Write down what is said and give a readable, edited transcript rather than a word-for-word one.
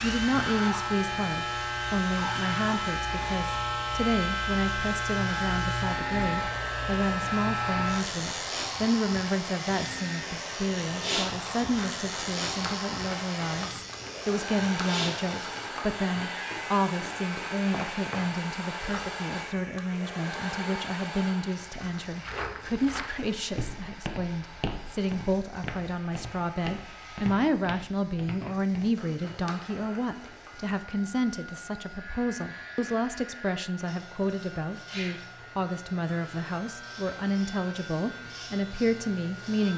You did not even squeeze hard, only my hand hurts because today, when I pressed it on the ground beside the blade, I ran a small thorn into it. Then the remembrance of that scene at the burial brought a sudden mist of tears into her lovely eyes. It was getting beyond a joke, but then all this seemed only a fit ending to the perfectly absurd arrangement into which I had been induced to enter. "Goodness gracious!" I exclaimed, sitting bolt upright on my straw bed. "Am I a rational being, or an inebriated donkey, or what, to have consented to such a proposal?" Those last expressions I have quoted about, the august mother of the house, were unintelligible, and appeared to me meaningless.